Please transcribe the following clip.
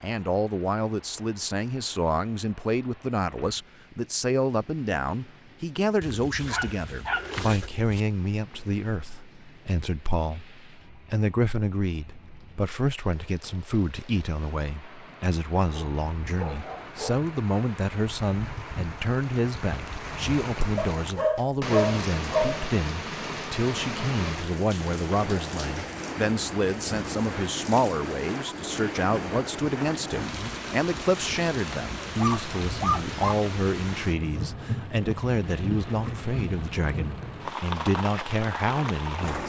And all the while that Slid sang his songs and played with the Nautilus that sailed up and down, he gathered his oceans together. "By carrying me up to the earth," answered Paul. And the Griffin agreed, but first went to get some food to eat on the way, as it was a long journey. So the moment that her son had turned his back, she opened the doors of all the rooms and peeped in, till she came to the one where the robbers lay. Then Slid sent some of his smaller waves to search out what stood against him, and the cliffs shattered them. He used to listen to all her entreaties, and declared that he was not afraid of the dragon, and did not care how many hits